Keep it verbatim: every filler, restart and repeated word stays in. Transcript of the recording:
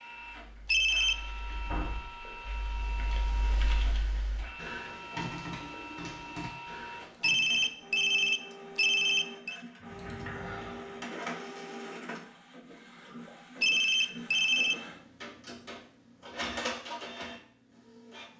(no speech)